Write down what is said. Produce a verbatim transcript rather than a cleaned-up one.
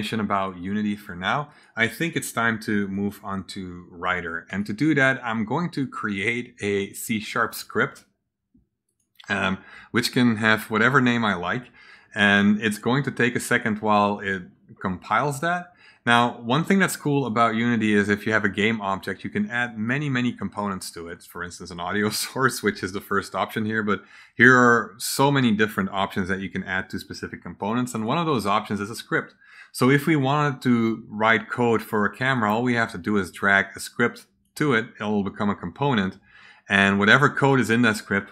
About Unity for now. I think it's time to move on to Writer, and to do that I'm going to create a C sharp script um, which can have whatever name I like, and it's going to take a second while it compiles that. Now, one thing that's cool about Unity is if you have a game object, you can add many, many components to it. For instance, an audio source, which is the first option here, but here are so many different options that you can add to specific components, and one of those options is a script. So if we wanted to write code for a camera, all we have to do is drag a script to it. It will become a component, and whatever code is in that script